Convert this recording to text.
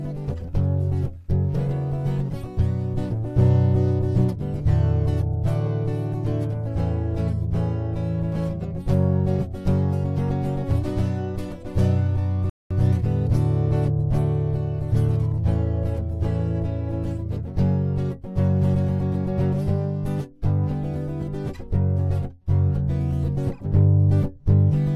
(no speech)